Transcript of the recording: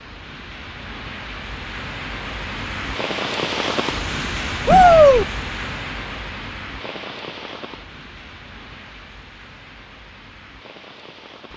(no speech)